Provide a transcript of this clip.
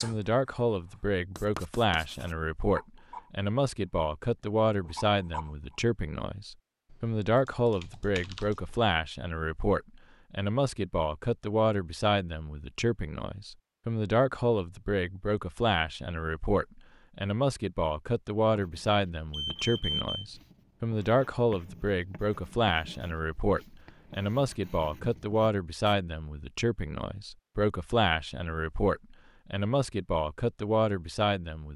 From the dark hull of the brig broke a flash and a report, and a musket ball cut the water beside them with a chirping noise. From the dark hull of the brig broke a flash and a report, and a musket ball cut the water beside them with a chirping noise. From the dark hull of the brig broke a flash and a report, and a musket ball cut the water beside them with a chirping noise. From the dark hull of the brig broke a flash and a report, and a musket ball cut the water beside them with a chirping noise. Broke a flash and a report, and a musket ball cut the water beside them with